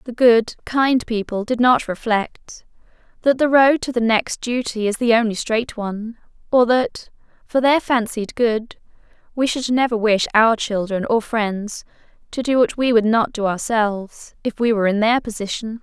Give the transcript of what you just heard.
The good, kind people did not reflect that the road to the next duty is the only straight one, or that, for their fancied good, we should never wish our children or friends to do what we would not do ourselves if we were in their position.